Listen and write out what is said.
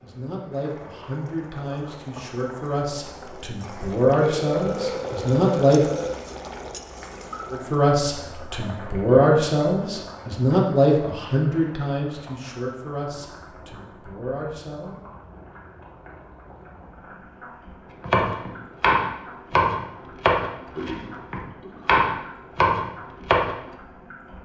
Is not life 100 times too short for us to bore ourselves? Is not life for us to bore ourselves? Is not life 100 times too short for us to bore ourselves?